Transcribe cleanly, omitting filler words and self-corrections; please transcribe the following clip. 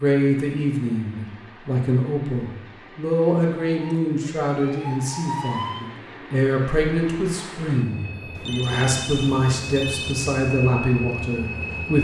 Grey the evening, like an opal, lo, a grey moon shrouded in sea fog, air pregnant with spring, rasp of my steps beside the lapping water,